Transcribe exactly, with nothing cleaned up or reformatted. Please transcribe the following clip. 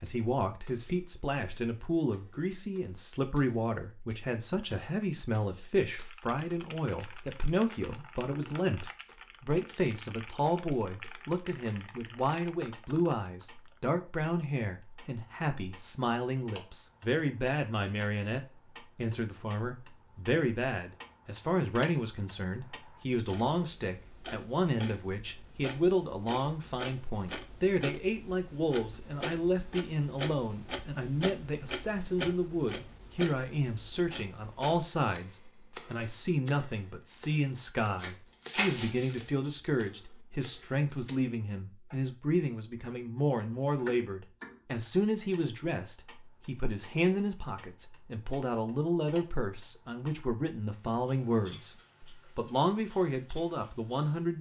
As he walked, his feet splashed in a pool of greasy and slippery water, which had such a heavy smell of fish fried in oil that Pinocchio thought it was Lent. The bright face of a tall boy looked at him with wide awake blue eyes, dark brown hair, and happy smiling lips. "Very bad, my marionette," answered the farmer. "Very bad." As far as writing was concerned, he used a long stick, at one end of which he had whittled a long fine point. "There they ate like wolves, and I left the inn alone, and I met the assassins in the wood. Here I am searching on all sides, and I see nothing but sea and sky." He was beginning to feel discouraged. His strength was leaving him, and his breathing was becoming more and more labored. As soon as he was dressed, he put his hands in his pockets and pulled out a little leather purse on which were written the following words. But long before he had pulled up the one hundred